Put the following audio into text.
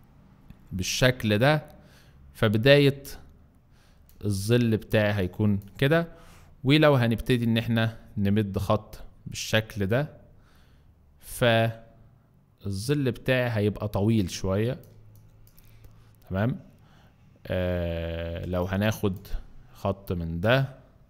بالشكل ده، فبداية الظل بتاعي هيكون كده. ولو هنبتدي ان احنا نمد خط بالشكل ده، فالظل بتاعي هيبقى طويل شوية. تمام. لو هناخد خط من ده